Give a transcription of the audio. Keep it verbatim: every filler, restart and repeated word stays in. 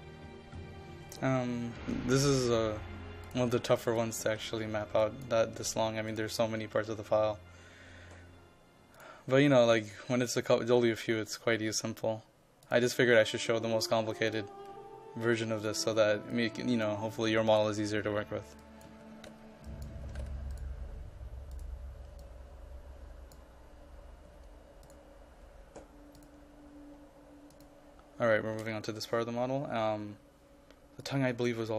Um, this is uh, one of the tougher ones to actually map out that this long. I mean, there's so many parts of the file. But you know, like when it's a couple, only a few, it's quite simple. I just figured I should show the most complicated version of this so that, I mean, you know, hopefully your model is easier to work with. Alright, we're moving on to this part of the model. Um, the tongue, I believe, was all